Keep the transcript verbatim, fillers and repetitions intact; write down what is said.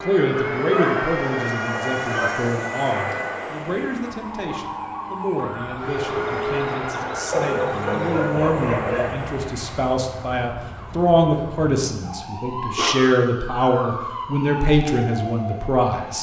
clear that the greater the privileges of the executive authority are, the greater is the temptation, the more the ambition of the candidates is excited, the more warmly their interest espoused by a throng of partisans who hope to share the power when their patron has won the prize.